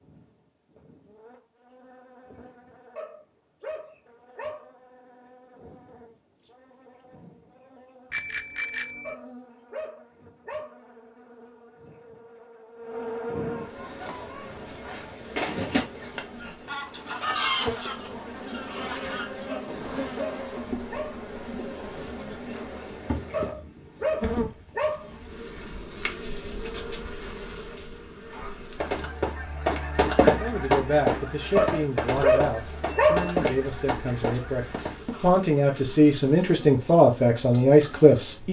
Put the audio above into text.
To go back, with the ship being blotted out, Quinn and Davis comes in with breakfast, pointing out to see some interesting thaw effects on the ice cliffs